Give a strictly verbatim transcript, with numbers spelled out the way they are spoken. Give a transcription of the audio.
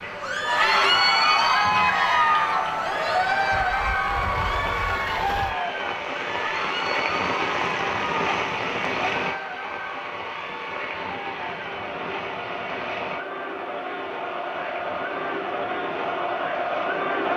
(no speech)